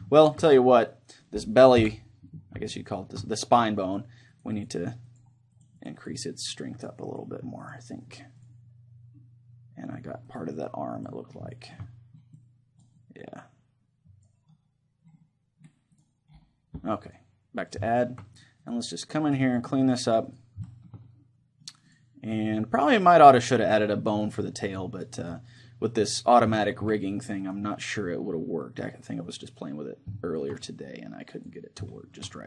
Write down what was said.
Well, tell you what, this belly, I guess you'd call it the spine bone, we need to increase its strength up a little bit more, I think. And I got part of that arm, it looked like. Yeah. Okay, back to add. And let's just come in here and clean this up. And probably should have added a bone for the tail, but with this automatic rigging thing, I'm not sure it would have worked. I think I was just playing with it earlier today, and I couldn't get it to work just right.